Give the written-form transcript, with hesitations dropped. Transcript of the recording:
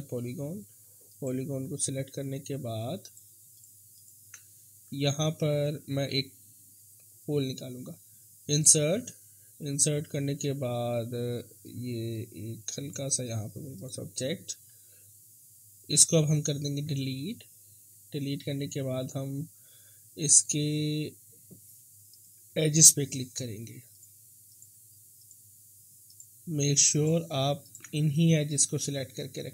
Polygon को select करने के बाद यहाँ पर मैं एक होल निकालूंगा। इंसर्ट करने के बाद ये एक हल्का सा यहाँ पर मेरे पास ऑब्जेक्ट, इसको अब हम कर देंगे डिलीट करने के बाद हम इसके एजेस पे क्लिक करेंगे। मेक श्योर आप इन्हीं एजेस को सिलेक्ट करके रखें।